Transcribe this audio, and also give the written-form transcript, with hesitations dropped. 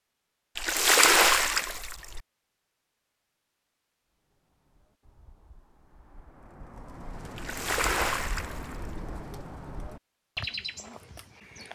(no speech)